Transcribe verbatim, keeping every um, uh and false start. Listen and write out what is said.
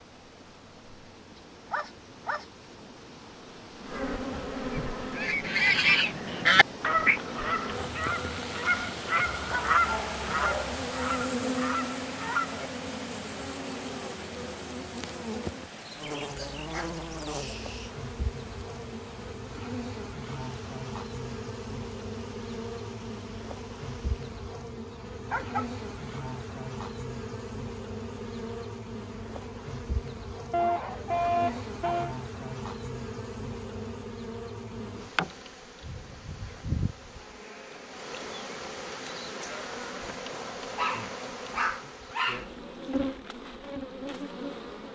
(no speech)